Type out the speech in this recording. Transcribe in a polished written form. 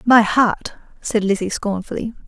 "My heart," said Lizzie scornfully.